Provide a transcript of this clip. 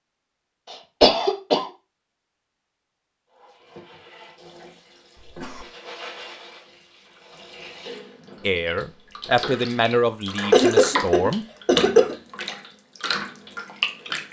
Air, after the manner of leaves in a storm.